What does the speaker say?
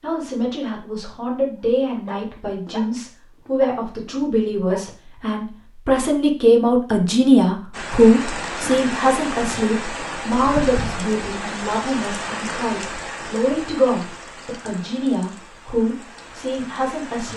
Now, the cemetery was haunted day and night by jinns who were of the true believers, and presently came out a genia who, seeing Hassan asleep, marveled at his beauty and loveliness and cried, "Glory to God!" But a genia who, seeing Hassan asleep,